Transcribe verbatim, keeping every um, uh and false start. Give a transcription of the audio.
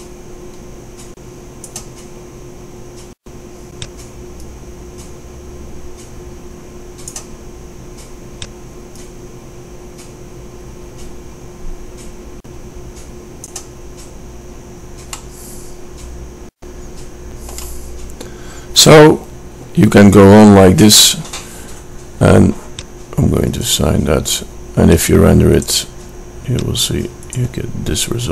So you can go on like this, and I'm going to sign that, and if you render it, you will see you get this result.